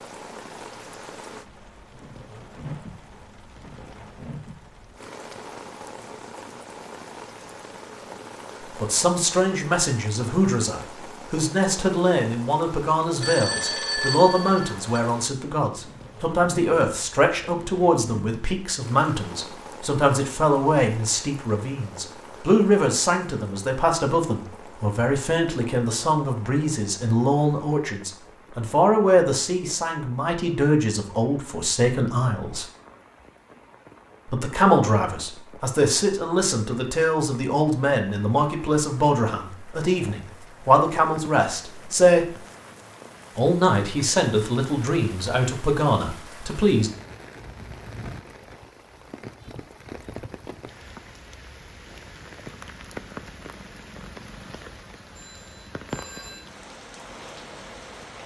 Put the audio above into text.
But some strange messengers of Hudraza, whose nest had lain in one of Pegana's vales, below the mountains whereon sit the gods. Sometimes the earth stretched up towards them with peaks of mountains, sometimes it fell away in steep ravines. Blue rivers sang to them as they passed above them, or very faintly came the song of breezes in lone orchards, and far away the sea sang mighty dirges of old forsaken isles. But the camel drivers, as they sit and listen to the tales of the old men in the marketplace of Bodrahan at evening, while the camels rest, say, "All night he sendeth little dreams out of Pegana, to please."